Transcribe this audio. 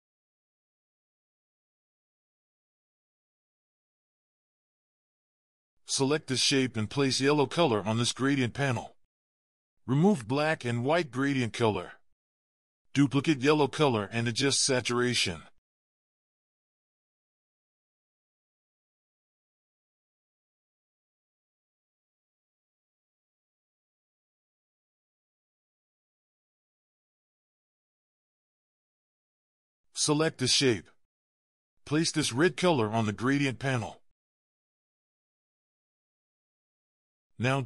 Select this shape and place yellow color on this gradient panel. Remove black and white gradient color. Duplicate yellow color and adjust saturation. Select the shape. Place this red color on the gradient panel. Now